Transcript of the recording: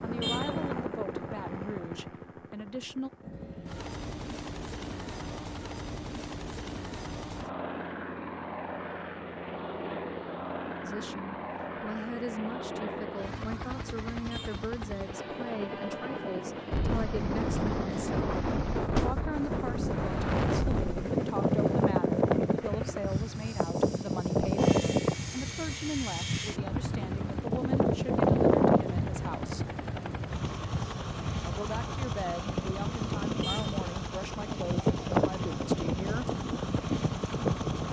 On the arrival of the boat at Baton Rouge, an additional... My head is much too fickle. My thoughts are running after birds' eggs, play, and trifles, till I get vexed with myself. Walker and the parson went to Pennsylvania and talked over the matter. The bill of sale was made out, the money paid over, and the clergyman left with the understanding that the woman should be delivered to him at his house. I'll go back to your bed, be up in time tomorrow morning, brush my clothes, and fill my boots, do you hear?